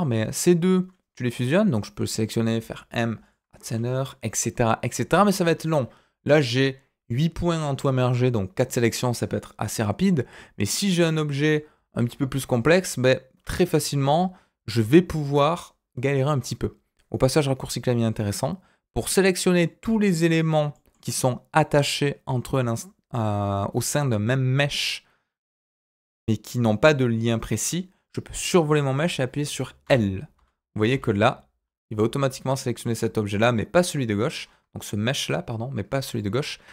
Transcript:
mais ces deux, tu les fusionnes, donc je peux sélectionner, faire M, Center, etc., etc., mais ça va être long. Là, j'ai 8 points en tout émergé, donc 4 sélections, ça peut être assez rapide, mais si j'ai un objet un petit peu plus complexe, ben, très facilement, je vais pouvoir galérer un petit peu. Au passage, raccourci clavier intéressant. Pour sélectionner tous les éléments qui sont attachés entre eux au sein d'un même mesh, et qui n'ont pas de lien précis, je peux survoler mon mesh et appuyer sur L. Vous voyez que là, il va automatiquement sélectionner cet objet-là, mais pas celui de gauche. Donc ce mesh-là, pardon, mais pas celui de gauche.